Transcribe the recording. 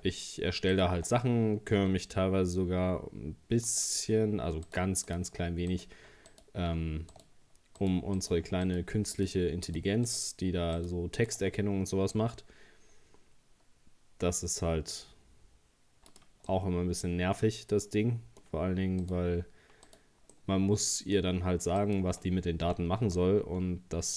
Ich erstelle da halt Sachen, kümmere mich teilweise sogar ein bisschen, also ganz, ganz klein wenig, um unsere kleine künstliche Intelligenz, die da so Texterkennung und sowas macht. Das ist halt auch immer ein bisschen nervig, das Ding. Vor allen Dingen, weil man muss ihr dann halt sagen, was die mit den Daten machen soll, und das